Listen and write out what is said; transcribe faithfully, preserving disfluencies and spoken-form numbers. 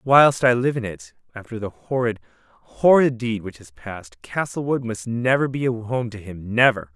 Whilst I live in it, after the horrid, horrid deed which has passed, Castlewood must never be a home to him, never.